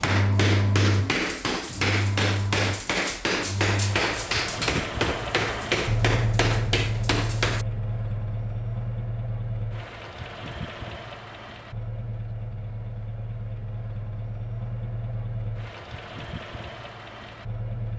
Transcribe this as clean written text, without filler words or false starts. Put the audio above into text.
(no speech)